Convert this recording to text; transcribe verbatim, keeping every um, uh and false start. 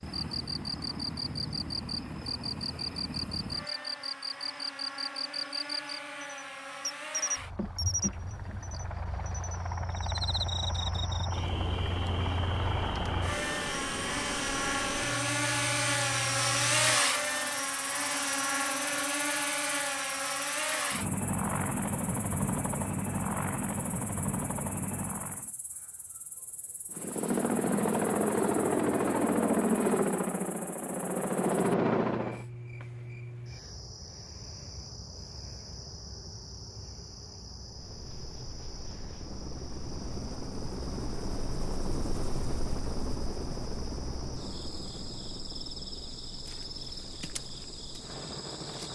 (no speech)